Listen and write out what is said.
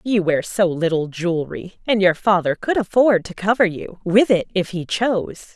You wear so little jewelry, and your father could afford to cover you with it if he chose.